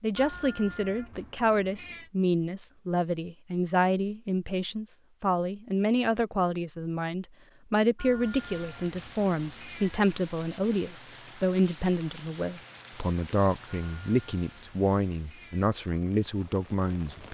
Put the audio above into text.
They justly considered that cowardice, meanness, levity, anxiety, impatience, folly, and many other qualities of the mind might appear ridiculous and deformed, contemptible and odious, though independent of the will. Upon the dark thing, licking it, whining, and uttering little dog moans of